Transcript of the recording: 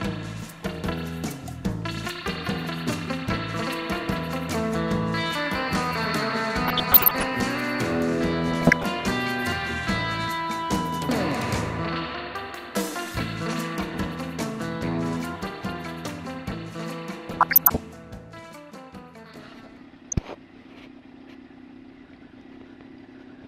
(no speech)